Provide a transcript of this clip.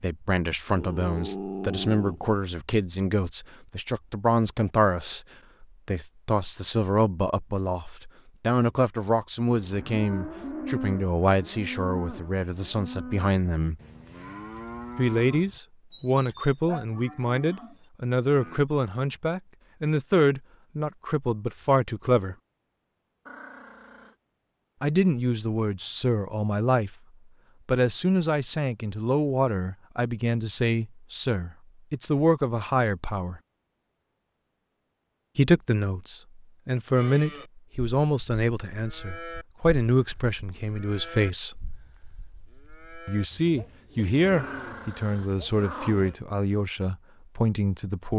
They brandished frontal bones, the dismembered quarters of kids and goats. They struck the bronze cantharos. They tossed the silver obba up aloft. Down a cleft of rocks and woods they came, trooping to a wide seashore with the red of the sunset behind them. 3 ladies, one a cripple and weak-minded, another a cripple and hunchback, and the third not crippled but far too clever. I didn't use the word sir all my life, but as soon as I sank into low water I began to say sir. It's the work of a higher power. He took the notes, and for a minute he was almost unable to answer. Quite a new expression came into his face. You see, you hear? He turned with a sort of fury to Alyosha, pointing to the poor